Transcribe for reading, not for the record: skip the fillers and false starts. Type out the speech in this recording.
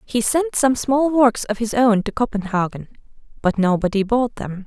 He sent some small works of his own to Copenhagen, but nobody bought them.